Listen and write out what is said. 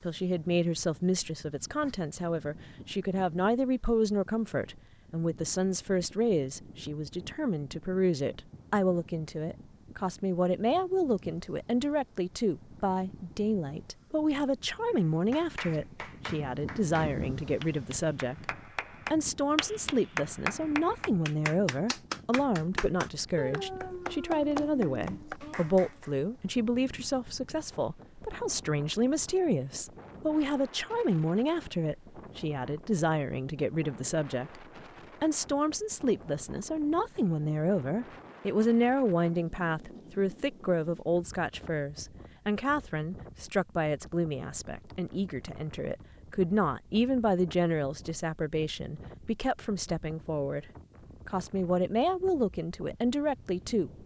Till she had made herself mistress of its contents, however, she could have neither repose nor comfort, and with the sun's first rays she was determined to peruse it. "I will look into it. Cost me what it may, I will look into it, and directly, too, by daylight. But we have a charming morning after it," she added, desiring to get rid of the subject. "And storms and sleeplessness are nothing when they are over." Alarmed, but not discouraged, she tried it another way. A bolt flew, and she believed herself successful. But how strangely mysterious! "But we have a charming morning after it," she added, desiring to get rid of the subject. "And storms and sleeplessness are nothing when they are over." It was a narrow winding path through a thick grove of old Scotch firs, and Catherine, struck by its gloomy aspect, and eager to enter it, could not, even by the general's disapprobation, be kept from stepping forward. "Cost me what it may, I will look into it, and directly, too,